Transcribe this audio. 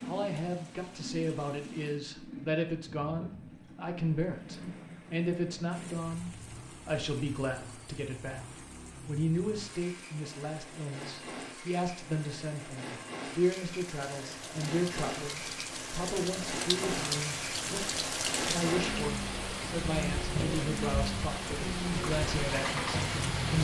All I have got to say about it is that if it's gone, I can bear it. And if it's not gone, I shall be glad to get it back. When he knew his state in his last illness, he asked them to send for me. Dear Mr. Traddles and dear Trotwood, Papa wants to do with me what I wish for, said my aunt, knitting her brows thoughtfully, glancing at Agnes.